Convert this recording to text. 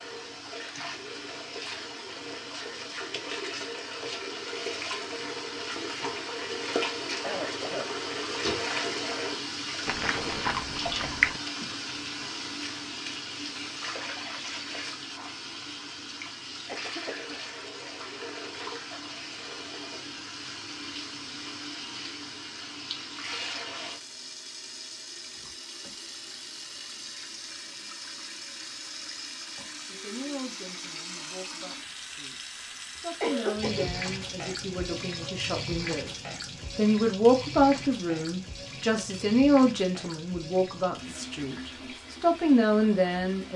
Every now and then, as if you were looking at a shop window. Then he would walk about the room, just as any old gentleman would walk about the street, stopping now and then